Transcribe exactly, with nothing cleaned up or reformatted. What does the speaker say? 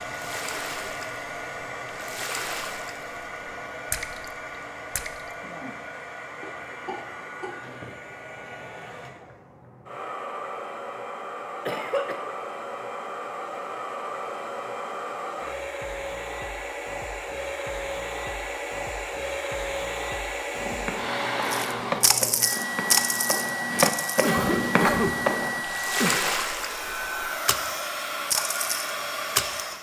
(no speech)